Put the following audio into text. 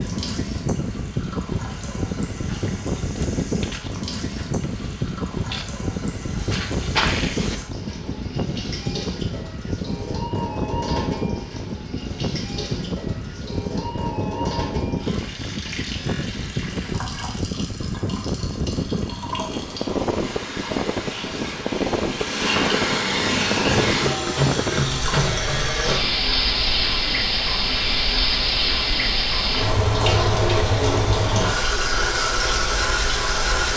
(no speech)